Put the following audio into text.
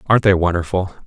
Aren't they wonderful?